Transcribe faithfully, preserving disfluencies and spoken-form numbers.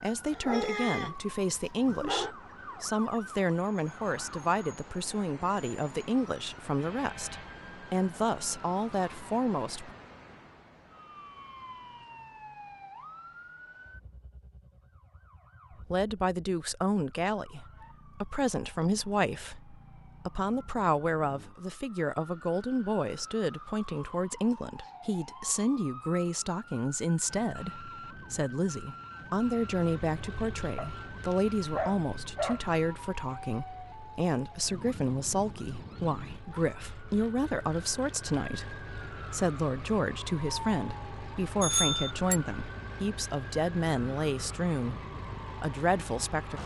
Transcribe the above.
As they turned again to face the English, some of their Norman horse divided the pursuing body of the English from the rest, and thus all that foremost led by the Duke's own galley, a present from his wife, upon the prow whereof the figure of a golden boy stood pointing towards England. "He'd send you gray stockings instead," said Lizzie. On their journey back to Portray, the ladies were almost too tired for talking, and Sir Griffin was sulky. "Why, Griff, you're rather out of sorts tonight," said Lord George to his friend, before Frank had joined them. Heaps of dead men lay strewn, a dreadful spectacle.